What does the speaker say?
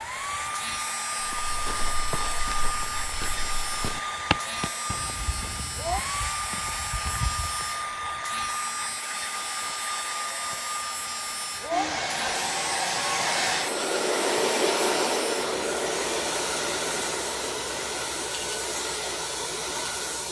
(no speech)